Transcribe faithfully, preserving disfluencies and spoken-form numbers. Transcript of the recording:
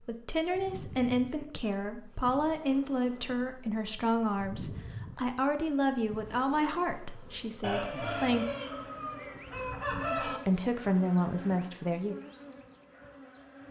With tenderness and infant care, Paula enveloped her in her strong arms. "I already love you with all my heart," she said, playing, and took from them what was most for their use.